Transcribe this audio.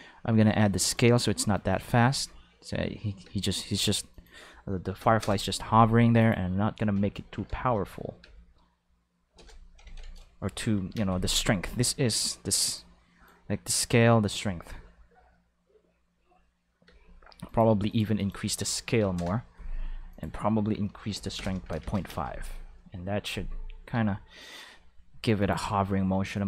I'm gonna add the scale so it's not that fast. So he's just the firefly's just hovering there, and I'm not gonna make it too powerful or too, you know, the strength. This is like the scale, the strength. Probably even increase the scale more, and probably increase the strength by 0.5, and that should kind of give it a hovering motion